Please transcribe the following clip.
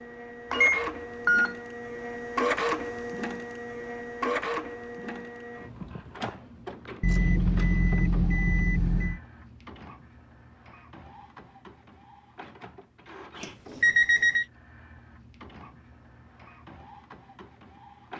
(no speech)